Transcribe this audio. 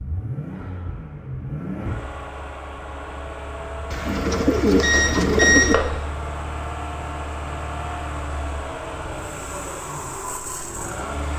(no speech)